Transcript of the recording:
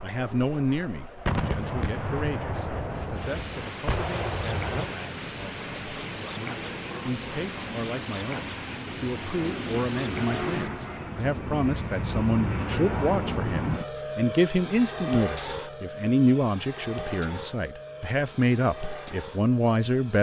I have no one near me, gentle yet courageous, possessed of a cultivated and well-balanced life, whose tastes are like my own, to approve or amend my plans. I have promised that someone should watch for him and give him instant notice if any new object should appear in sight. I have made up, if one wiser, better